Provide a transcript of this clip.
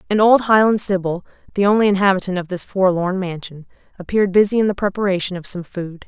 An old Highland sibyl, the only inhabitant of this forlorn mansion, appeared busy in the preparation of some food.